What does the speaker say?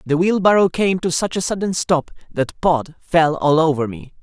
The wheelbarrow came to such a sudden stop that Pod fell all over me.